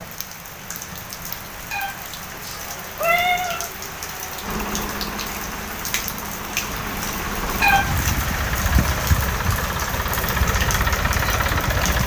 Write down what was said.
(no speech)